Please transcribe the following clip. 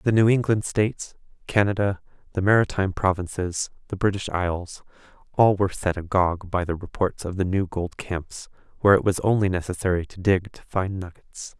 The New England states, Canada, the Maritime Provinces, the British Isles, all were set agog by the reports of the new gold camps, where it was only necessary to dig to find nuggets.